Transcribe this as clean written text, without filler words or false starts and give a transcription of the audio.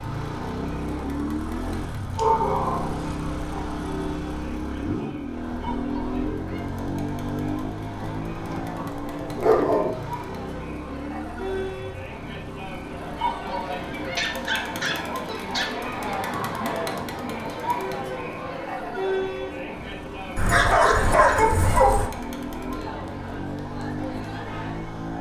(no speech)